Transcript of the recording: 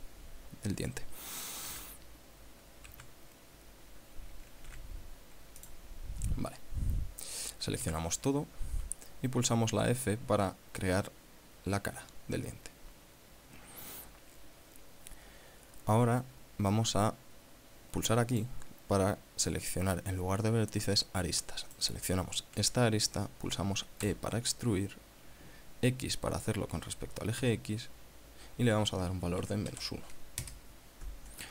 del diente. Vale, seleccionamos todo y pulsamos la F para crear la cara del diente. Ahora vamos a pulsar aquí para seleccionar en lugar de vértices aristas. Seleccionamos esta arista, pulsamos E para extruir, X para hacerlo con respecto al eje X y le vamos a dar un valor de -1.